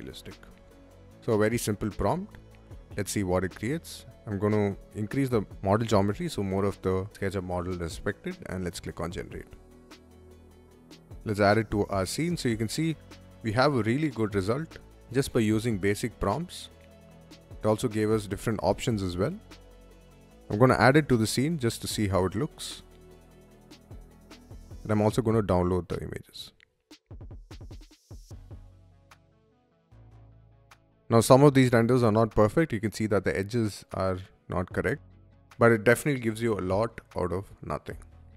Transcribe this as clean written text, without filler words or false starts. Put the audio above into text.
realistic. So a very simple prompt. Let's see what it creates. I'm going to increase the model geometry so more of the SketchUp model is expected, and let's click on generate. Let's add it to our scene. So you can see we have a really good result just by using basic prompts. It also gave us different options as well. I'm going to add it to the scene just to see how it looks. And I'm also going to download the images. Now some of these renders are not perfect. You can see that the edges are not correct, but it definitely gives you a lot out of nothing.